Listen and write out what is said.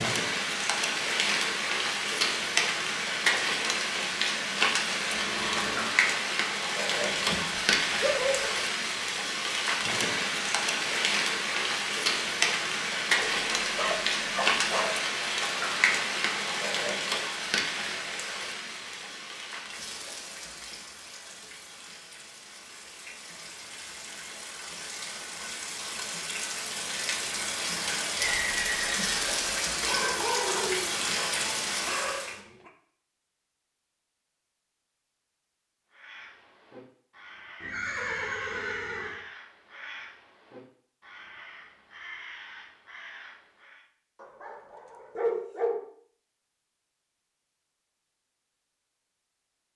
(no speech)